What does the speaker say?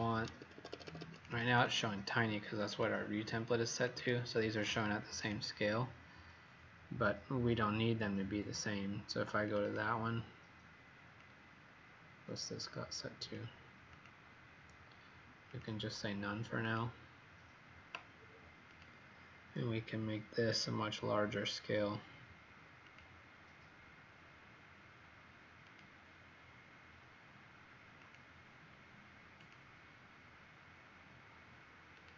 want. Right now it's showing tiny because that's what our view template is set to, so these are showing at the same scale, but we don't need them to be the same. So if I go to that one, what's this got set to? We can just say none for now, and we can make this a much larger scale.